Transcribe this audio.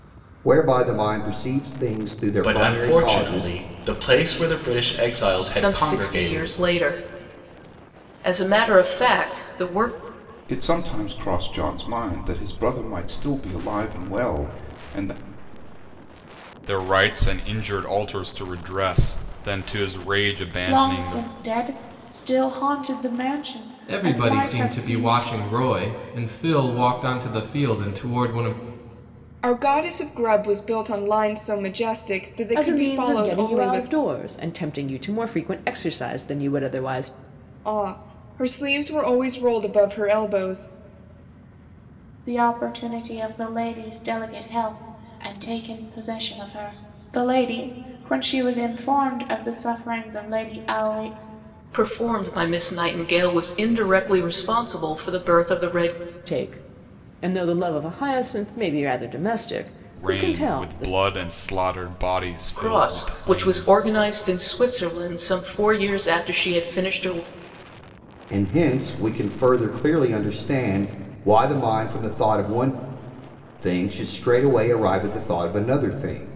whereby the mind perceives things through their primary causes. But unfortunately, the place where the British exiles had congregated... Some 60 years later. As a matter of fact, the work... It sometimes crossed John's mind that his brother might still be alive and well, and that... Their rights and injured altars to redress, then to his rage abandoning long since dead, still haunted the mansion. Everybody seemed to be watching Roy, and Phil walked onto the field and toward one of... Our goddess of grub was built on lines so majestic that they could be followed only with... As a means of getting you outdoors and tempting you to more frequent exercise than you would otherwise. Her sleeves were always rolled above her elbows. The opportunity of the lady's delicate health and taken possession of her. The lady, when she was informed of the sufferings of Lady Owley, performed by Miss Nightingale, was indirectly responsible for the birth of the red take. And though the love of a hyacinth may be rather domestic, who can tell? With blood and slaughtered bodies. Cross, which was organized in Switzerland some 4 years after she had finished her... And hence we can further clearly understand why the mind from the thought of one thing should straightway arrive at the thought of another thing.